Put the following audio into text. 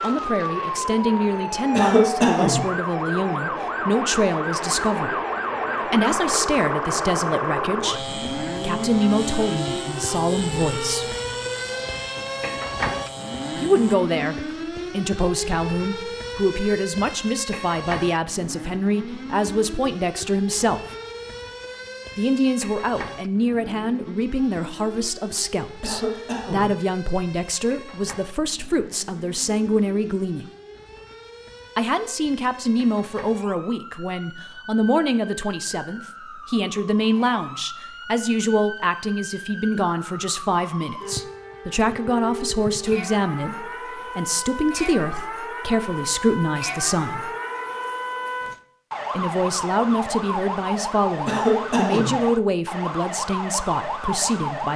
On the prairie, extending nearly 10 miles to the westward of Leona, no trail was discovered. And as I stared at this desolate wreckage, Captain Nemo told me in a solemn voice. "You wouldn't go there," interposed Calhoun, who appeared as much mystified by the absence of Henry as was Poindexter himself. The Indians were out and near at hand, reaping their harvest of scalps. That of young Poindexter was the first fruits of their sanguinary gleaning. I hadn't seen Captain Nemo for over a week when, on the morning of the 27th, he entered the main lounge, as usual, acting as if he'd been gone for just 5 minutes. The tracker got off his horse to examine it, and stooping to the earth, carefully scrutinized the sign. In a voice loud enough to be heard by his following, the Major rode away from the blood-stained spot, preceded by